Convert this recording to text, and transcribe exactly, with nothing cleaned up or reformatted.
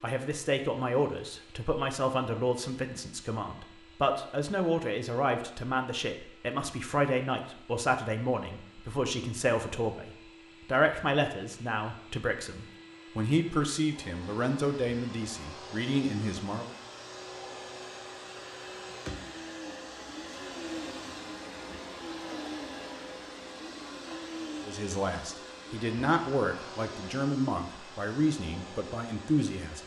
I have this day got my orders to put myself under Lord Saint Vincent's command, but as no order is arrived to man the ship, it must be Friday night or Saturday morning before she can sail for Torbay. Direct my letters now to Brixham." When he perceived him, Lorenzo de' Medici, reading in his marble was his last. He did not work like the German monk by reasoning, but by enthusiasm.